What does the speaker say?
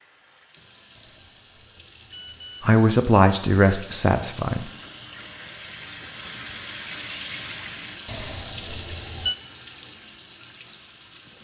I was obliged to rest satisfied.